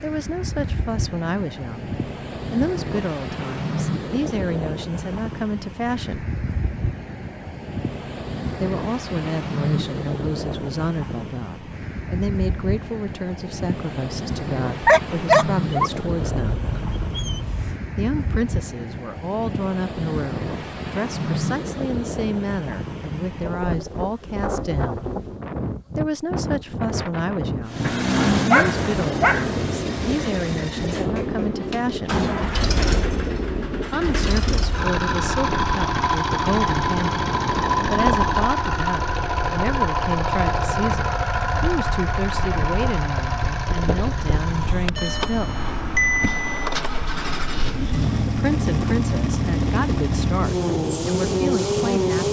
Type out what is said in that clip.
There was no such fuss when I was young. In those good old times these airy notions had not come into fashion. They were also in admiration when Moses was honored by God, and they made grateful returns of sacrifices to God for his providence towards them. The young princesses were all drawn up in a row, dressed precisely in the same manner, and with their eyes all cast down. There was no such fuss when I was young. In those good old times these airy notions had not come into fashion. On the surface floated a silver cup with a golden handle, but as it bobbed about, whenever the king tried to seize it, he was too thirsty to wait any longer, and knelt down and drank his fill. The prince and princess had got a good start, and were feeling quite happy.